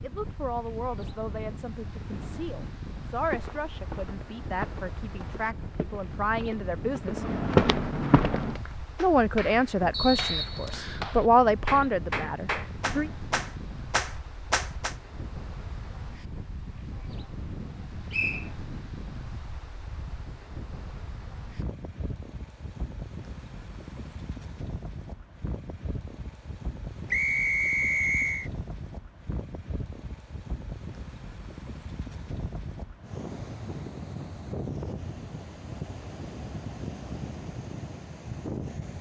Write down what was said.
It looked for all the world as though they had something to conceal. Tsarist Russia couldn't beat that for keeping track of people and prying into their business. No one could answer that question, of course. But while they pondered the matter,